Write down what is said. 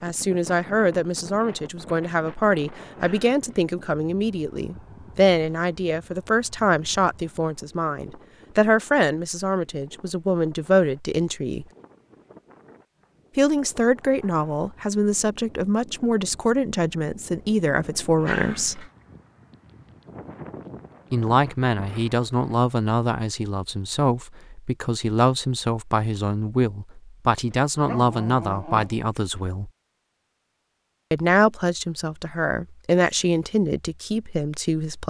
As soon as I heard that Mrs. Armitage was going to have a party, I began to think of coming immediately. Then an idea for the first time shot through Florence's mind, that her friend, Mrs. Armitage, was a woman devoted to intrigue. Fielding's third great novel has been the subject of much more discordant judgments than either of its forerunners. In like manner, he does not love another as he loves himself, because he loves himself by his own will, but he does not love another by the other's will. He had now pledged himself to her, and that she intended to keep him to his pledge.